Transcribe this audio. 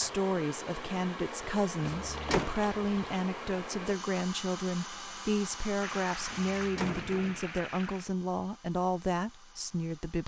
stories of candidates' cousins, the prattling anecdotes of their grandchildren, these paragraphs narrating the doings of their uncles-in-law, and all that?" sneered the